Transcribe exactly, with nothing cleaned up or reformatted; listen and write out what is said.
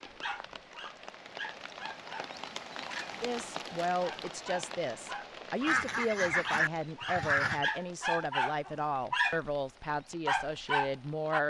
This, well, it's just this. I used to feel as if I hadn't ever had any sort of a life at all. Servals, Patsy associated more